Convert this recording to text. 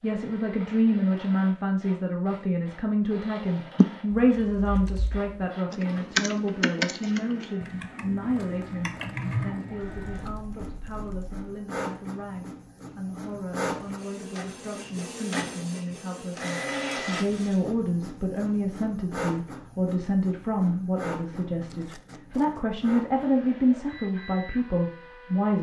Yes, it was like a dream in which a man fancies that a ruffian is coming to attack him, and raises his arm to strike that ruffian a terrible blow which he knows should annihilate him, then feels that his arm drops powerless and limp like a rag, and the horror of unavoidable destruction seizes him in his helplessness. He gave no orders, but only assented to, or dissented from, what was suggested. For that question had evidently been settled by people wiser